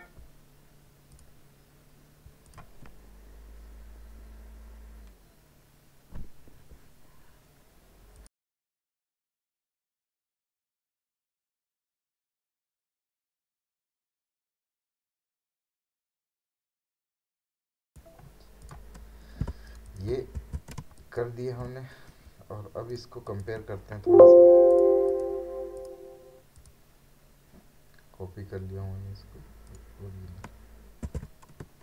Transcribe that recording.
ये कर दिया हमने और अब इसको कंपेयर करते हैं थोड़ा सा। कॉपी कर लिया हमने इसको।